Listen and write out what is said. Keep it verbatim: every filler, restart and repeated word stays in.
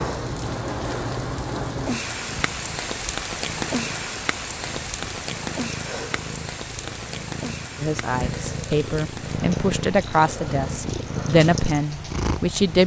His eyes, paper, and pushed it across the desk. Then a pen, which he dipped